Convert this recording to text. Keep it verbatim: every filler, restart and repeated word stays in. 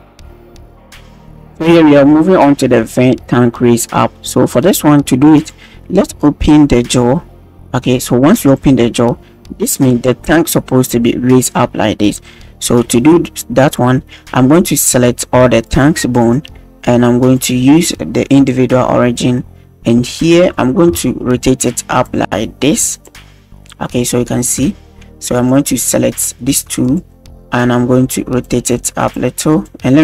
So here we are moving on to the vent tank raise up. So for this one, to do it, let's open the jaw. Okay, so once you open the jaw, this means the tank supposed to be raised up like this. So to do that one, I'm going to select all the tank's bone, and I'm going to use the individual origin, and here I'm going to rotate it up like this. Okay, so you can see, so I'm going to select these two and I'm going to rotate it up a little, and let